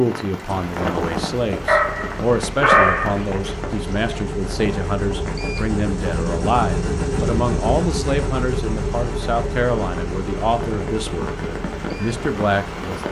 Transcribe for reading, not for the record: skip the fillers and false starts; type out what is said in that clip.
cruelty upon the runaway slaves, or especially upon those whose masters would say to hunters, bring them dead or alive. But among all the slave hunters in the part of South Carolina where the author of this work, Mr. Black was